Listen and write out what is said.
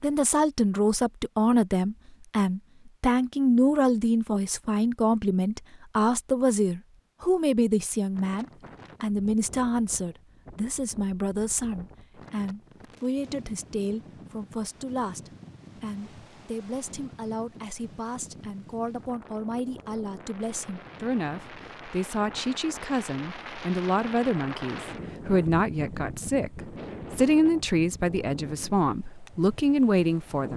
Then the Sultan rose up to honor them and, thanking Nur al-Din for his fine compliment, asked the Wazir, "Who may be this young man?" And the minister answered, "This is my brother's son," and related his tale from first to last. And they blessed him aloud as he passed and called upon Almighty Allah to bless him. Sure enough, they saw Chi-Chi's cousin and a lot of other monkeys, who had not yet got sick, sitting in the trees by the edge of a swamp, looking and waiting for them.